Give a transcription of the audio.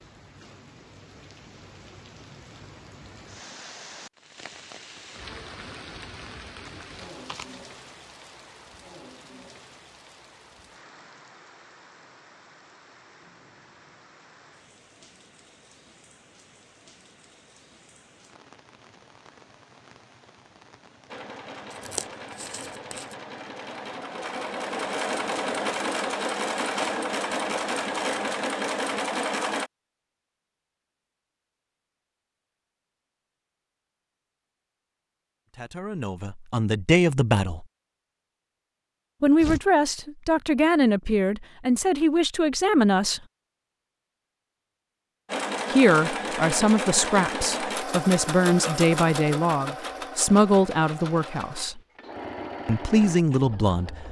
Tataranova on the day of the battle. When we were dressed, Dr. Gannon appeared and said he wished to examine us. Here are some of the scraps of Miss Burns' day-by-day log, smuggled out of the workhouse. And pleasing little blonde